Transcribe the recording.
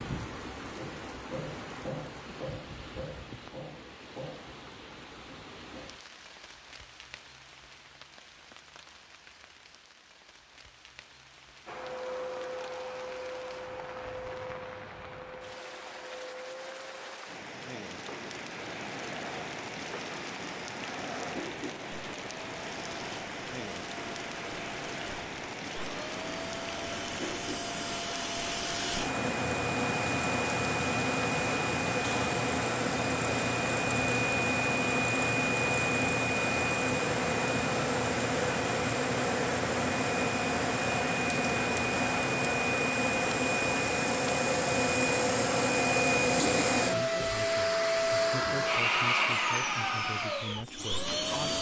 Network.